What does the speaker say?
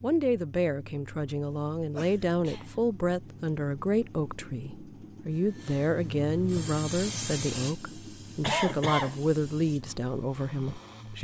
One day the bear came trudging along and lay down at full breadth under a great oak tree. "Are you there again, you robber?" said the oak, and shook a lot of withered leaves down over him.